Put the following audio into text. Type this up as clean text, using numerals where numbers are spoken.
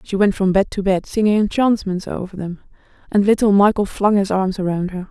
She went from bed to bed singing enchantments over them, and little Michael flung his arms around her.